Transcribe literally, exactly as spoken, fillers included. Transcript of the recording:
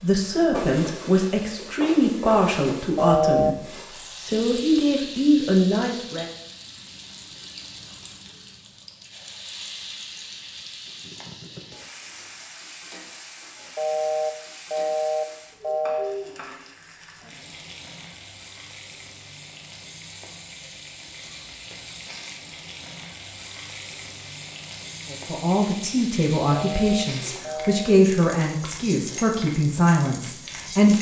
The serpent was extremely partial to Autumn, so he gave Eve a nice rest. For all the tea table occupations, which gave her an excuse for keeping silence, and